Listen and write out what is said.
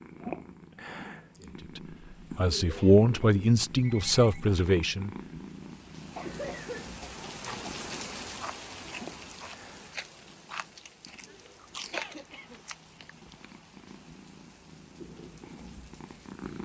As if warned by the instinct of self-preservation,